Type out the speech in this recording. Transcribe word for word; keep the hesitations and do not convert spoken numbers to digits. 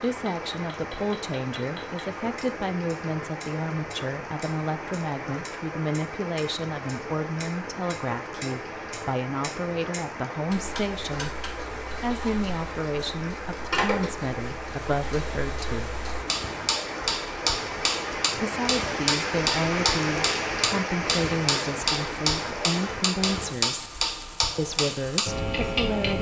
This action of the pole changer is affected by movements of the armature of an electromagnet through the manipulation of an ordinary telegraph key by an operator at the home station, as in the operation of the transmitter above referred to. Besides these, there are the compensating resistances and condensers. This reversed the polarity